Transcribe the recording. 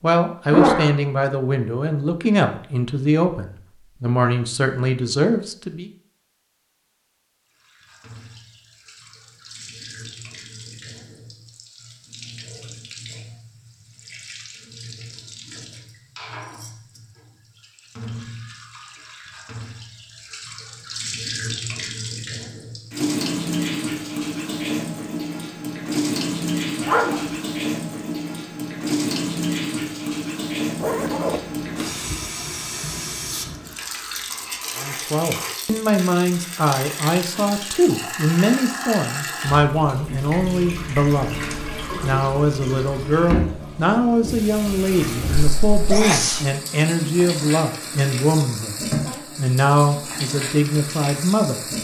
Well, I was standing by the window and looking out into the open. The morning certainly deserves to be. In my mind's eye, I saw two, in many forms, my one and only beloved. Now as a little girl, now as a young lady in the full bloom and energy of love and womanhood, and now as a dignified mother